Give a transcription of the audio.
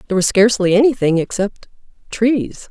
There was scarcely anything except trees.